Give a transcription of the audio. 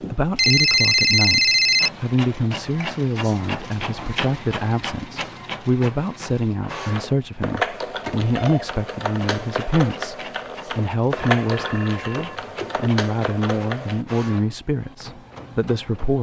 About 8 o'clock at night, having become seriously alarmed at his protracted absence, we were about setting out in search of him, when he unexpectedly made his appearance, in health no worse than usual, and in rather more than ordinary spirits. That this report